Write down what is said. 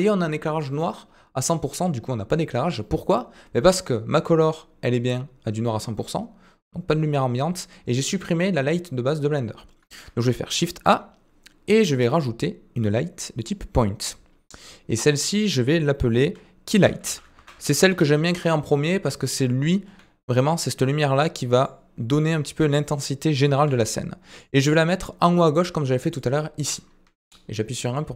Et on a un éclairage noir à 100%, du coup on n'a pas d'éclairage. Pourquoi? Parce que ma color, elle est bien à du noir à 100%, donc pas de lumière ambiante, et j'ai supprimé la light de base de Blender. Donc je vais faire Shift A, et je vais rajouter une light de type Point. Et celle-ci, je vais l'appeler Key Light. C'est celle que j'aime bien créer en premier, parce que c'est vraiment c'est cette lumière-là qui va donner un petit peu l'intensité générale de la scène. Et je vais la mettre en haut à gauche, comme j'avais fait tout à l'heure ici. Et j'appuie sur 1 pour